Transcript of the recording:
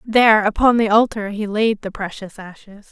There, upon the altar, he laid the precious ashes.